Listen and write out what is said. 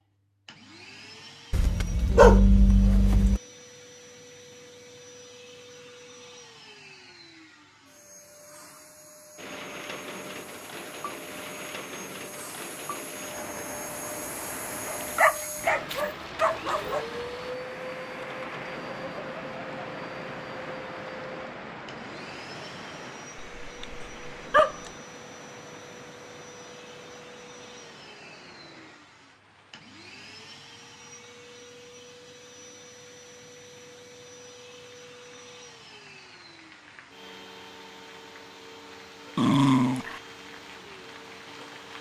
(no speech)